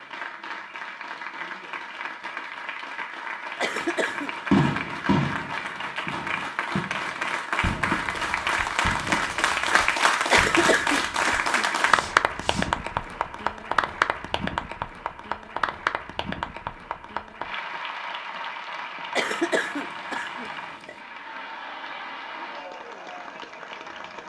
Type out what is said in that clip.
(no speech)